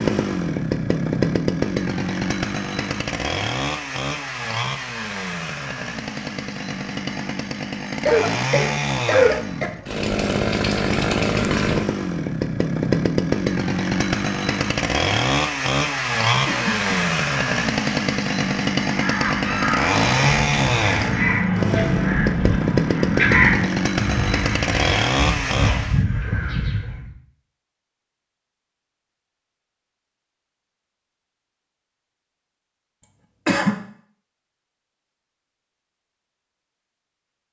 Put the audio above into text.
(no speech)